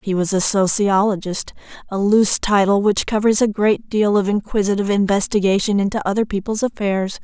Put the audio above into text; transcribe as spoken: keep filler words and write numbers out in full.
He was a sociologist, a loose title which covers a great deal of inquisitive investigation into other people's affairs.